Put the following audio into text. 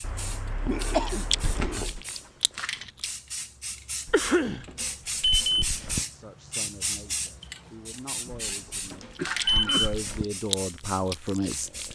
Such son of nature, he would not loyally submit and drove the adored power from its